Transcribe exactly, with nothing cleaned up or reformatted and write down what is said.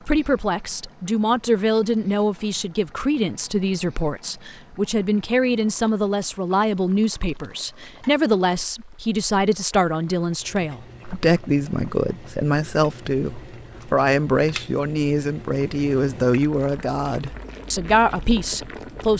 Pretty perplexed, Dumont d'Urville didn't know if he should give credence to these reports, which had been carried in some of the less reliable newspapers. Nevertheless, he decided to start on Dylan's trail. Protect these, my goods, and myself too, for I embrace your knees and pray to you as though you were a god. Cigar apiece. Close